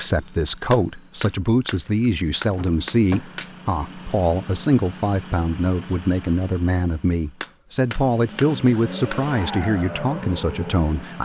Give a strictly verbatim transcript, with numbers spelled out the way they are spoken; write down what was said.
Except this coat, such boots as these you seldom see." "Ah, Paul, a single five-pound note would make another man of me." Said Paul, "It fills me with surprise to hear you talk in such a tone.